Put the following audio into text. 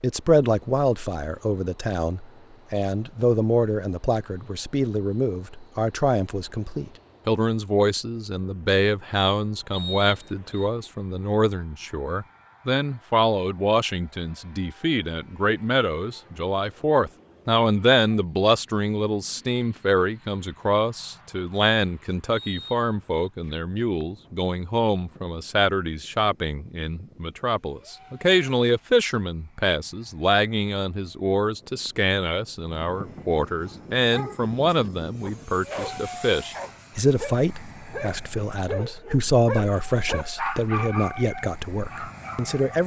It spread like wildfire over the town, and, though the mortar and the placard were speedily removed, our triumph was complete. Children's voices and the bay of hounds come wafted to us from the northern shore. Then followed Washington's defeat at Great Meadows, July 4th. Now and then the blustering little steam ferry comes across to land Kentucky farm folk and their mules going home from a Saturday's shopping in Metropolis. Occasionally a fisherman passes, lagging on his oars to scan us and our quarters, and from one of them we purchased a fish. "Is it a fight?" asked Phil Adams, who saw by our freshness that we had not yet got to work. "Consider